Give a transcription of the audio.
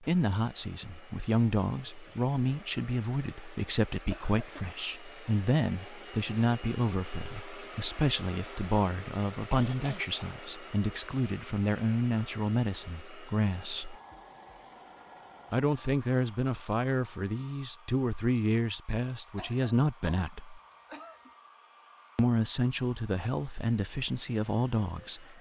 In the hot season, with young dogs, raw meat should be avoided, except it be quite fresh, and then they should not be overfed, especially if debarred of abundant exercise, and excluded from their own natural medicine, grass. I don't think there has been a fire for these 2 or 3 years past which he has not been at. More essential to the health and efficiency of all dogs